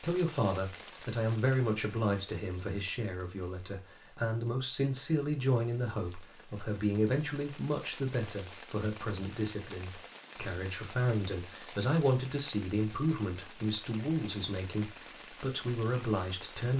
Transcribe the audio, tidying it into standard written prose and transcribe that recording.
Tell your father that I am very much obliged to him for his share of your letter, and most sincerely join in the hope of her being eventually much the better for her present discipline. Carriage for Farrington, as I wanted to see the improvement Mr. Walls is making, but we were obliged to turn